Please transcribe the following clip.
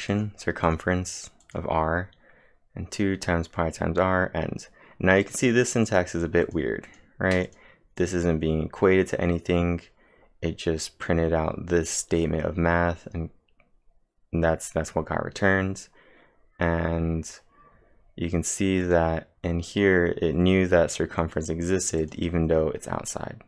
circumference of r, and 2 times pi times r ends. Now you can see this syntax is a bit weird, right? This isn't being equated to anything. It just printed out this statement of math, and that's what got returned. And you can see that in here it knew that circumference existed even though it's outside.